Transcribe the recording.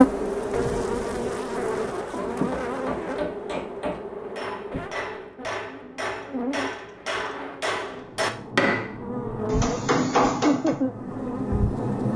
(no speech)